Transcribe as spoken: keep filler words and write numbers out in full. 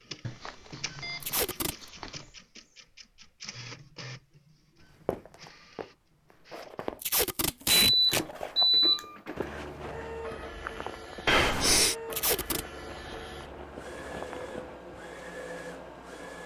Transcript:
(no speech)